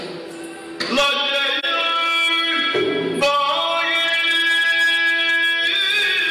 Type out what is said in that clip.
(no speech)